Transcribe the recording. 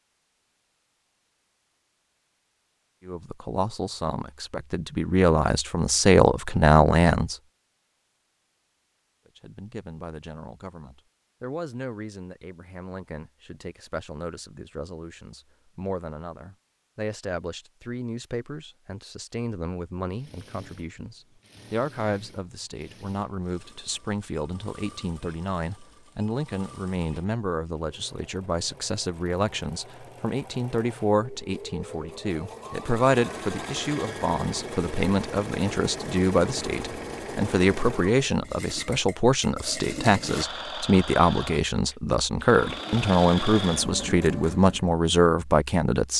Of the colossal sum expected to be realized from the sale of canal lands, which had been given by the general government. There was no reason that Abraham Lincoln should take special notice of these resolutions more than another. They established 3 newspapers and sustained them with money and contributions. The archives of the state were not removed to Springfield until 1839, and Lincoln remained a member of the legislature by successive re-elections from 1834 to 1842. It provided for the issue of bonds for the payment of the interest due by the state, and for the appropriation of a special portion of state taxes to meet the obligations thus incurred. Internal improvements was treated with much more reserve by candidates.